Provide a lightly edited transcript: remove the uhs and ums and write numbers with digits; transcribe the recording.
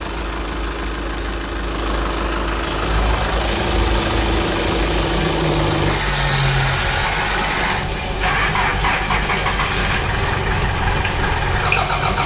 (no speech)